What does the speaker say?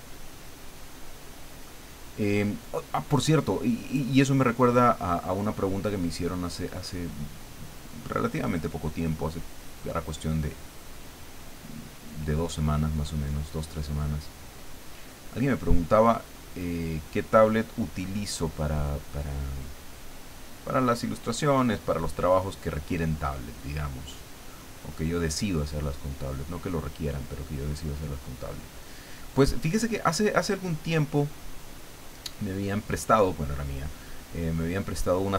Por cierto, y eso me recuerda a una pregunta que me hicieron hace relativamente poco tiempo, hace era cuestión de 2 semanas más o menos, 2-3 semanas. Alguien me preguntaba qué tablet utilizo para las ilustraciones, para los trabajos que requieren tablet, digamos, o que yo decido hacerlas con tablet, no que lo requieran, pero que yo decido hacerlas con tablet. Pues fíjese que hace algún tiempo me habían prestado, bueno, era mía, me habían prestado una